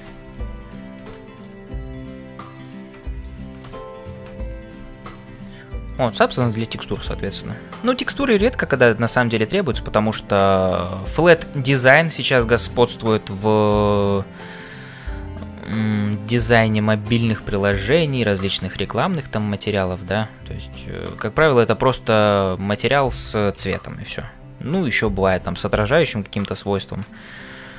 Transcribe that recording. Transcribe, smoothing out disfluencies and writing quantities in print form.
Вот, substance для текстур, соответственно. Ну, текстуры редко когда на самом деле требуются, потому что flat дизайн сейчас господствует в дизайне мобильных приложений, различных рекламных там материалов, да. То есть, как правило, это просто материал с цветом и все. Ну, еще бывает там с отражающим каким-то свойством.